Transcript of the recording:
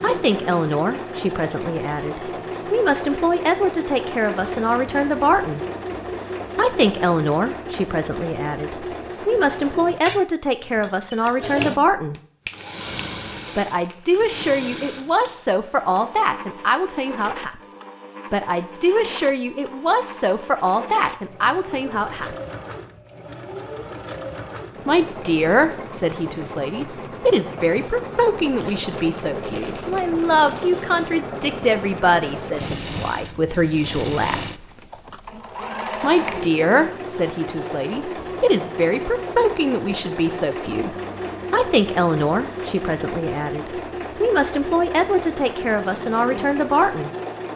"I think, Elinor," she presently added, "we must employ Edward to take care of us in our return to Barton." "I think, Elinor," she presently added, "we must employ Edward to take care of us in our return to Barton." But I do assure you it was so for all that, and I will tell you how it happened. "My dear," said he to his lady, "it is very provoking that we should be so few." "My love, you contradict everybody," said his wife, with her usual laugh. "My dear," said he to his lady, "it is very provoking that we should be so few." "I think, Elinor," she presently added, "we must employ Edward to take care of us in our return to Barton."